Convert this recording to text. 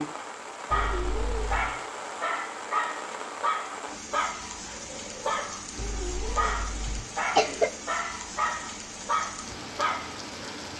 (no speech)